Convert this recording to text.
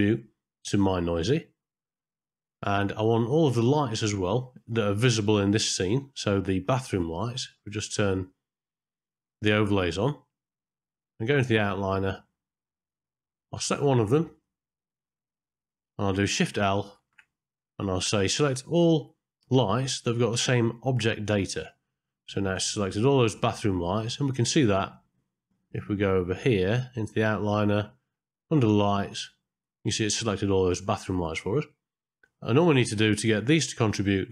to My Noisy. And I want all of the lights as well that are visible in this scene. So the bathroom lights, we just turn the overlays on and go into the outliner. I'll select one of them and I'll do Shift L and I'll say select all lights that have got the same object data. So now it's selected all those bathroom lights, and we can see that if we go over here into the outliner under lights, you see it's selected all those bathroom lights for us. And all we need to do to get these to contribute